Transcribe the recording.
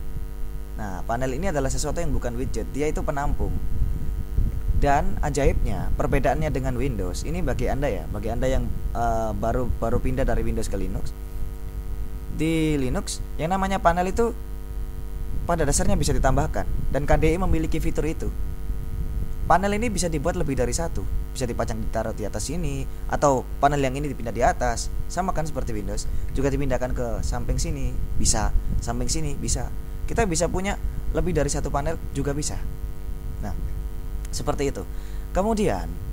Nah, panel ini adalah sesuatu yang bukan widget, dia itu penampung. Dan ajaibnya, perbedaannya dengan Windows, ini bagi Anda yang baru pindah dari Windows ke Linux. Di Linux, yang namanya panel itu pada dasarnya bisa ditambahkan, dan KDE memiliki fitur itu. Panel ini bisa dibuat lebih dari satu, bisa ditaruh di atas sini, atau panel yang ini dipindah di atas, sama kan seperti Windows. Juga dipindahkan ke samping sini, bisa, samping sini, bisa. Kita bisa punya lebih dari satu panel, juga bisa. Nah, seperti itu. Kemudian